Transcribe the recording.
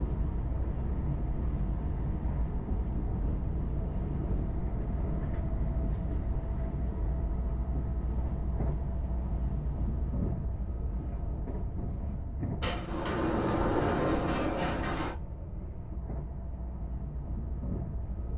(no speech)